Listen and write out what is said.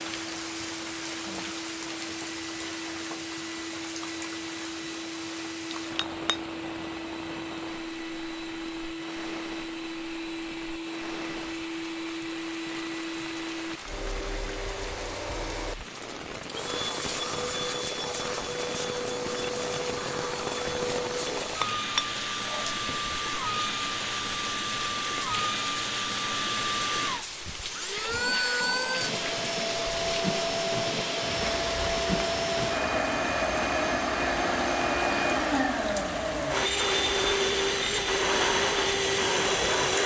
(no speech)